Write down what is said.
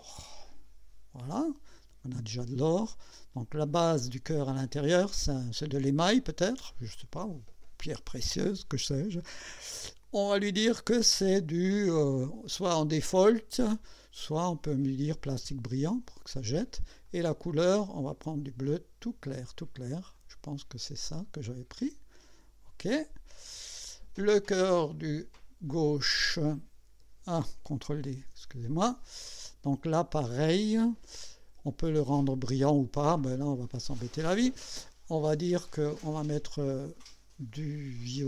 Voilà, on a déjà de l'or. Donc la base du cœur à l'intérieur, c'est de l'émail peut-être, je ne sais pas, ou pierre précieuse, que sais-je. On va lui dire que c'est du soit en défault, soit on peut lui dire plastique brillant pour que ça jette. Et la couleur, on va prendre du bleu tout clair, tout clair. Je pense que c'est ça que j'avais pris. Ok. Le cœur du gauche. Ah, CTRL D, excusez-moi. Donc là, pareil. On peut le rendre brillant ou pas. Ben là, on ne va pas s'embêter la vie. On va dire qu'on va mettre du violet.